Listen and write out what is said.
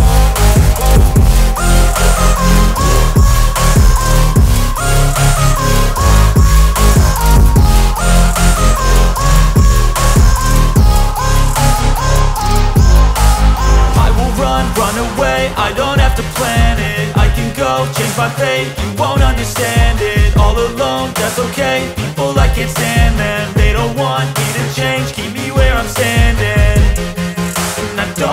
I don't have to plan it, I can go change my fate, you won't understand it. All alone, that's okay, people I can't stand them. They don't want me to change, keep me where I'm standing.